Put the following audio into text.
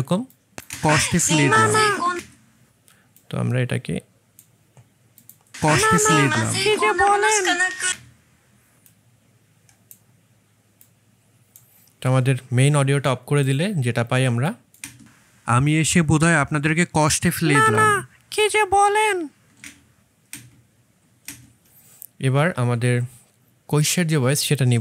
এরকম কস্টলি দিলাম তো আমরা এটাকে কস্টলি দিলাম কি যে বলেন তো আমাদের মেইন অডিওটা অফ করে দিলে যেটা পাই আমরা আমি এসে বোধহয় আপনাদেরকে কস্টলি দিলাম কি যে বলেন এবার আমাদের কোয়েশ্চেন যে ভয়েস সেটা